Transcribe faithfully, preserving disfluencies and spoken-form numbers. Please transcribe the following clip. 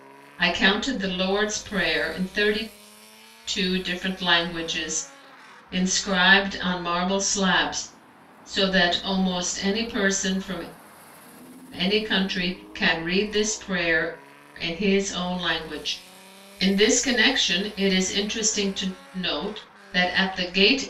I counted the Lord's Prayer in thirty-two different languages, inscribed on marble slabs, so that almost any person from any country can read this prayer in his own language. In this connection, it is interesting to note that at the gate